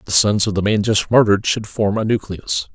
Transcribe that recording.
The sons of the man just murdered should form a nucleus.